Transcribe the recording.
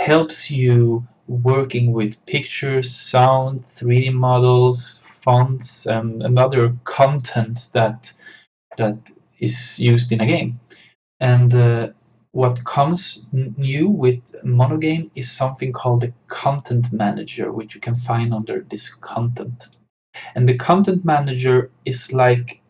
helps you working with pictures, sound, 3D models, fonts, and other content that is used in a game. And what comes new with Monogame is something called the Content Manager, which you can find under this content. And the Content Manager is like